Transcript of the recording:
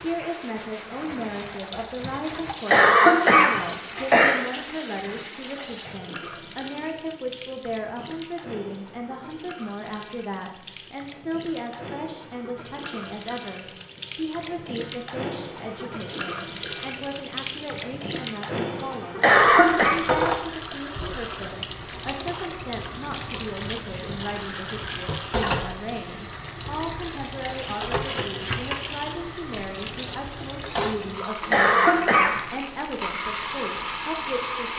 Here is Meta's own narrative of the rise and fall of the world, given in one of her letters to Richardson, a narrative which will bear 100 readings and 100 more after that, and still be as fresh and as touching as ever. She had received a finished education, and was an accurate Greek and Latin scholar. She belonged to the Queen's person, a circumstance not to be omitted in writing the history of Queen Lorraine. All contemporary authors agree in ascribing to Mary the utmost beauty of beauty and elegance of face, of which the